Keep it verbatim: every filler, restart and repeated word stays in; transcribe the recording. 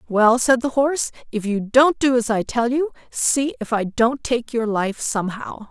"Well," said the horse, "if you don't do as I tell you, see if I don't take your life somehow."